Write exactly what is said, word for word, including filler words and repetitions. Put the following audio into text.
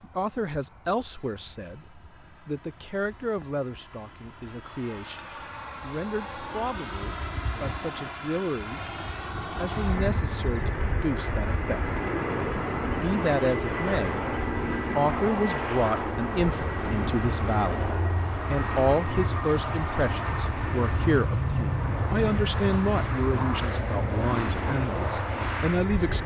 The author has elsewhere said that the character of Leatherstocking is a creation, rendered probably by such auxiliaries as were necessary to produce that effect. Be that as it may, the author was brought an infant into this valley, and all his first impressions were here obtained. I understand not your allusions about lines and angles, and I leave excuse